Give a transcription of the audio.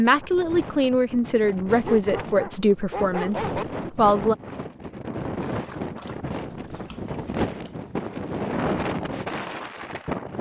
Immaculately clean were considered requisite for its due performance, while